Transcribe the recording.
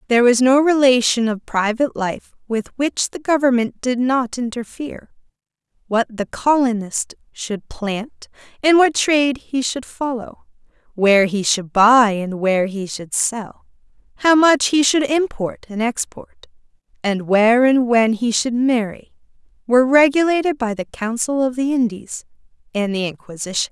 There was no relation of private life with which the government did not interfere. What the colonist should plant, and what trade he should follow, where he should buy and where he should sell, how much he should import and export, and where and when he should marry, were regulated by the Council of the Indies and the Inquisition.